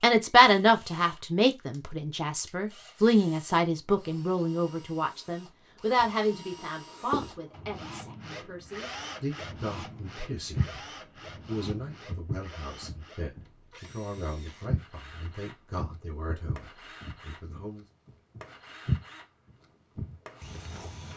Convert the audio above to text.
"And it's bad enough to have to make them," put in Jasper, flinging aside his book and rolling over to watch them, "without having to be found fault with every second, Percy." Deep, dark, and piercing, it was a night for the Well House in bed, to draw around the bright fire and thank God they were at home, and for the home